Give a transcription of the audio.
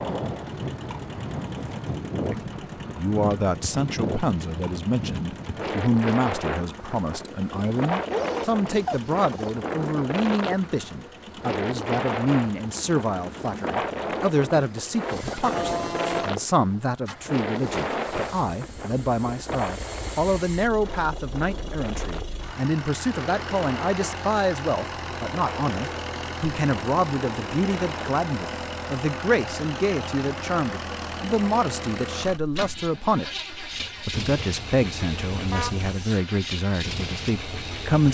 You are that Sancho Panza that is mentioned, to whom your master has promised an island? Some take the broad road of overweening ambition, others that of mean and servile flattery, others that of deceitful hypocrisy, and some that of true religion. But I, led by my star, follow the narrow path of knight-errantry, and in pursuit of that calling I despise wealth, but not honour. Who can have robbed it of the beauty that gladdened it, of the grace and gaiety that charmed it, of the modesty that shed a lustre upon it? But the Duchess begged Sancho, unless he had a very great desire to take his leave, to come and